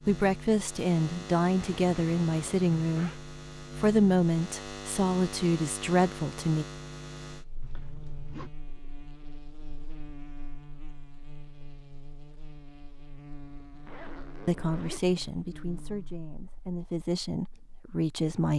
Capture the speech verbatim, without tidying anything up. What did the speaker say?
We breakfast and dine together in my sitting room. For the moment, solitude is dreadful to me. The conversation between Sir James and the physician reaches my